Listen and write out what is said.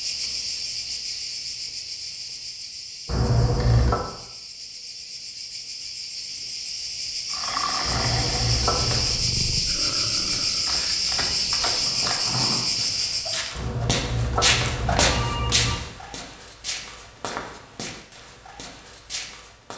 (no speech)